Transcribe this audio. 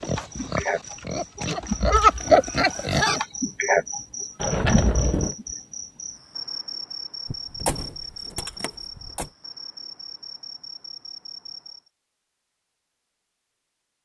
(no speech)